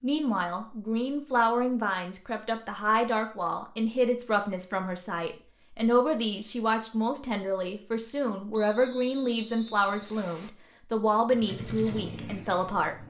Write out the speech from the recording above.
Meanwhile, green flowering vines crept up the high dark wall and hid its roughness from her sight, and over these she watched most tenderly, for soon, wherever green leaves and flowers bloomed, the wall beneath grew weak and fell apart.